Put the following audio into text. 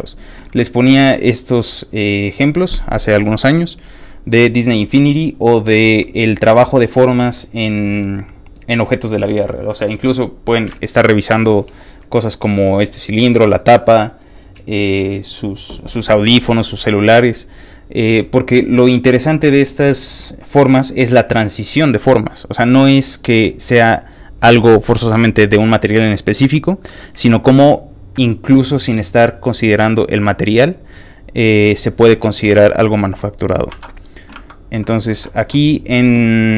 Les ponía estos ejemplos hace algunos años de Disney Infinity o de el trabajo de formas en objetos de la vida real. O sea, incluso pueden estar revisando cosas como este cilindro, la tapa, sus audífonos, sus celulares, porque lo interesante de estas formas es la transición de formas. O sea, no es que sea algo forzosamente de un material en específico, sino como incluso sin estar considerando el material, se puede considerar algo manufacturado. Entonces aquí en